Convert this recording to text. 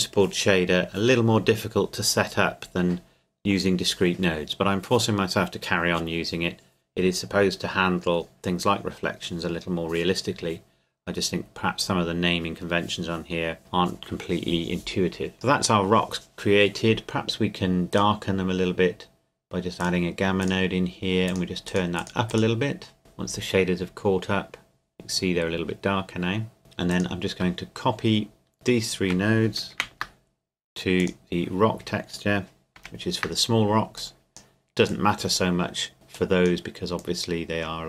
principled shader a little more difficult to set up than using discrete nodes, but I'm forcing myself to carry on using it. It is supposed to handle things like reflections a little more realistically. I just think perhaps some of the naming conventions on here aren't completely intuitive. So that's our rocks created. Perhaps we can darken them a little bit by just adding a gamma node in here, and we just turn that up a little bit. Once the shaders have caught up, you can see they're a little bit darker now. And then I'm just going to copy these 3 nodes to the rock texture, which is for the small rocks. Doesn't matter so much for those because obviously they are